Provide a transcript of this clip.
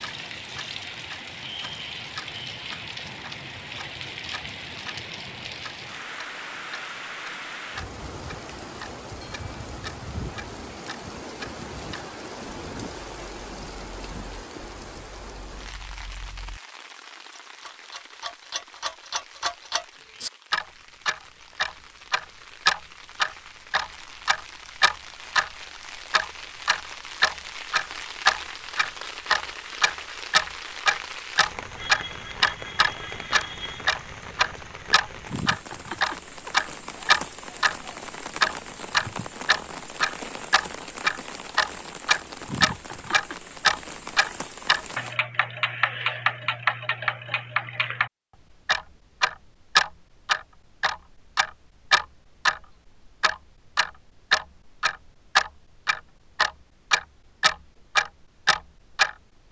(no speech)